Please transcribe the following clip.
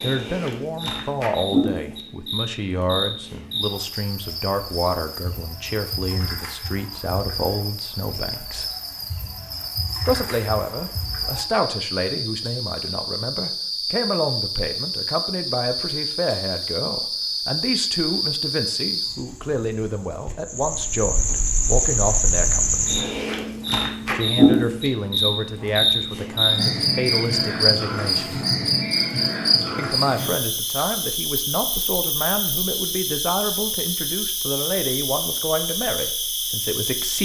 There had been a warm thaw all day, with mushy yards and little streams of dark water gurgling cheerfully into the streets out of old snowbanks. Presently, however, a stoutish lady, whose name I do not remember, came along the pavement, accompanied by a pretty fair-haired girl, and these two, Mr. Vincey, who clearly knew them well, at once joined, walking off in their company. She handed her feelings over to the actors with a kind of fatalistic resignation. To my friend at the time that he was not the sort of man whom it would be desirable to introduce to the lady one was going to marry, since it was exceedingly